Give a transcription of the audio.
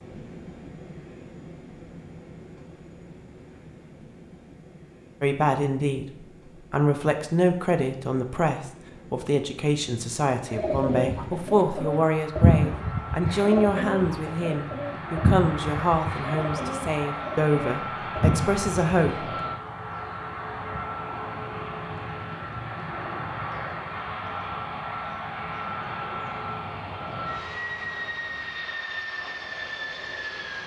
Very bad indeed, and reflects no credit on the press of the Education Society of Bombay. Pour forth your warrior's brave, and join your hands with him who comes your hearth and homes to save. Dover expresses a hope